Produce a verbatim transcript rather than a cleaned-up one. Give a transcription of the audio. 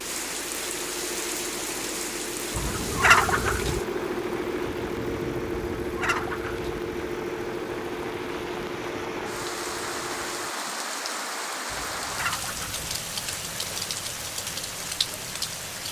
(no speech)